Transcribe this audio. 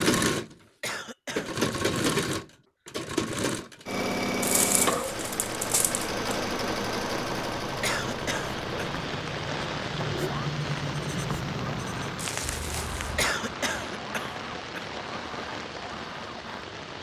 (no speech)